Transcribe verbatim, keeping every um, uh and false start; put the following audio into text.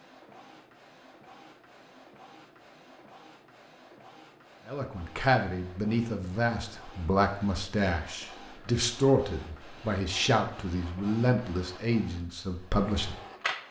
Eloquent cavity beneath a vast black mustache, distorted by his shout to these relentless agents of publishing.